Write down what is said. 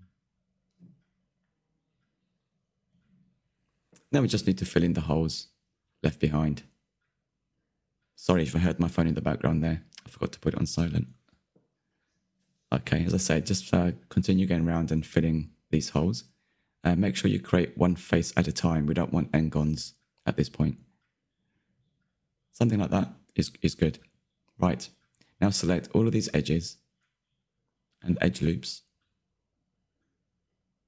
Now we just need to fill in the holes left behind. Sorry if I heard my phone in the background there. I forgot to put it on silent. Okay, as I said, just continue going around and filling these holes. Make sure you create one face at a time. We don't want n-gons at this point. Something like that is good. Right, now select all of these edges and edge loops.